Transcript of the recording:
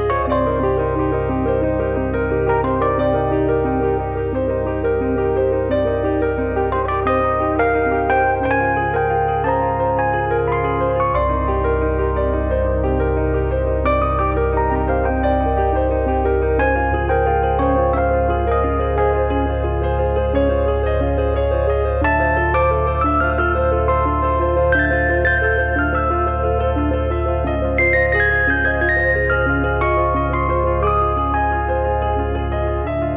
(no speech)